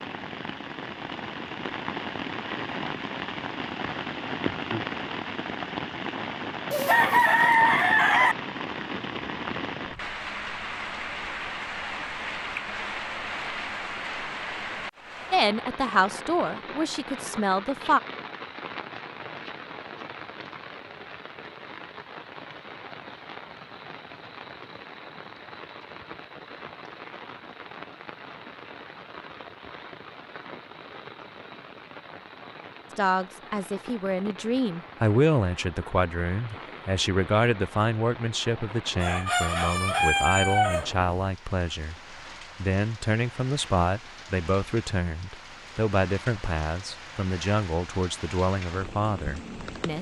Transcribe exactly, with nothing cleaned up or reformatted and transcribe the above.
Then at the house door, where she could smell the fire. Dogs as if he were in a dream. "I will," answered the quadroon, as she regarded the fine workmanship of the chain for a moment with idle and childlike pleasure. Then, turning from the spot, they both returned, though by different paths, from the jungle towards the dwelling of her father.